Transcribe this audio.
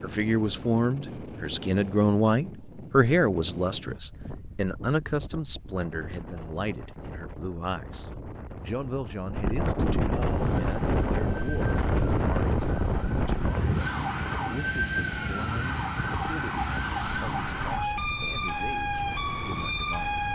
Her figure was formed, her skin had grown white, her hair was lustrous, an unaccustomed splendor had been lighted in her blue eyes. Jean Valjean had instituted an undeclared war against Marius, which Marius, with the sublime stupidity of his passion and his age, did not divine.